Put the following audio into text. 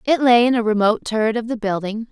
It lay in a remote turret of the building,